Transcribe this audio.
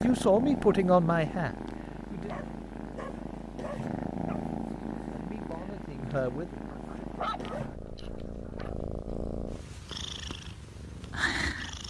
You saw me putting on my hat. You did. And me bonneting her with...